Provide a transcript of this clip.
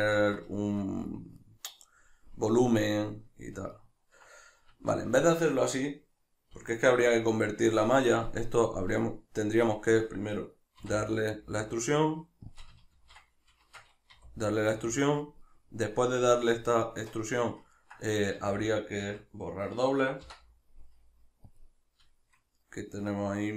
un volumen y tal. Vale, en vez de hacerlo así, porque es que habría que convertir la malla, esto tendríamos que primero darle la extrusión, después de darle esta extrusión habría que borrar doble, que tenemos ahí